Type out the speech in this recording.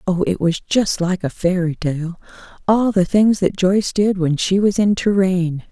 Oh, it was just like a fairy tale. All the things that Joyce did when she was in Touraine.